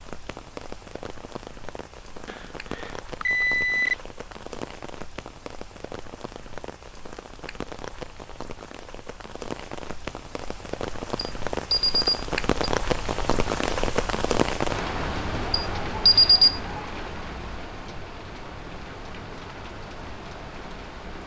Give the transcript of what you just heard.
(no speech)